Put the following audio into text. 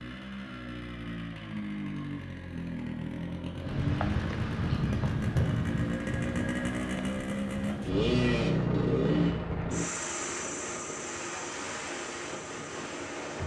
(no speech)